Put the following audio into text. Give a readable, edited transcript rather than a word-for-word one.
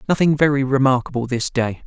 Nothing very remarkable this day.